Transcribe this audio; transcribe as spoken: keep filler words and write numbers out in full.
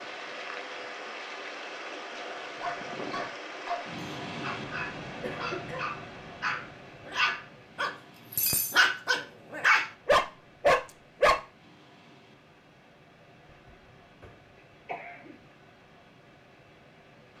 (no speech)